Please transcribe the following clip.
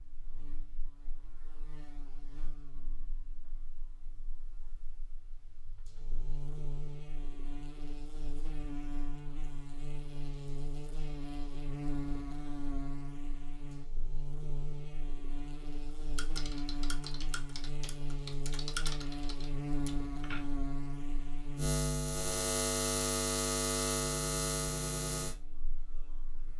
(no speech)